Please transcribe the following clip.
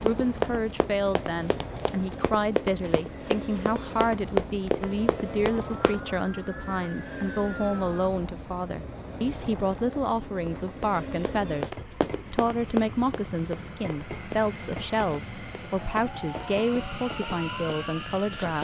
Reuben's courage failed then, and he cried bitterly, thinking how hard it would be to leave the dear little creature under the pines and go home alone to father. He brought little offerings of bark and feathers, taught her to make moccasins of skin, belts of shells, or pouches gay with porcupine quills and colored grass.